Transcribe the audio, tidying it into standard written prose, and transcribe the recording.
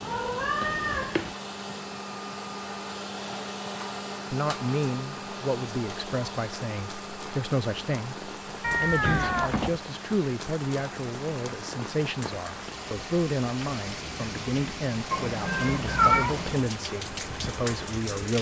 not mean what would be expressed by saying, there's no such thing. Images are just as truly part of the actual world as sensations are, though fluid in our minds from beginning to end without any discoverable tendency to suppose that we are really